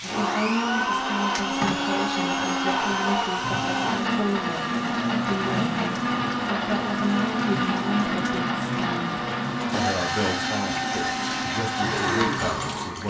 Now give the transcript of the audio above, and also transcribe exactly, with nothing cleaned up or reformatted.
Companion is chemical sensations and liquid liquids that are unfolded, feeling, but that are not with non-liquid scan. Our bills are just with the real